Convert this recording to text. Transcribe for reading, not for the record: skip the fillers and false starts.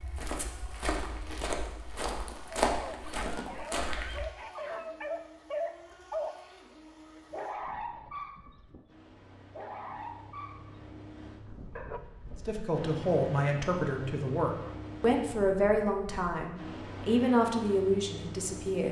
It's difficult to hold my interpreter to the work. Went for a very long time, even after the illusion had disappeared.